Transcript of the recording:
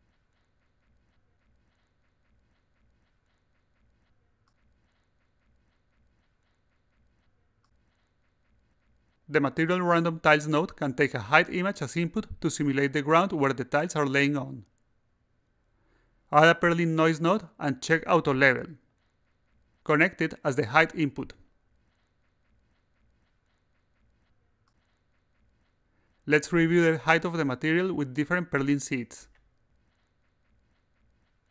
The Material Random Tiles node can take a height image as input to simulate the ground where the tiles are laying on. Add a Perlin Noise node and check Auto Level. Connect it as the height input. Let's review the height of the material with different Perlin seeds.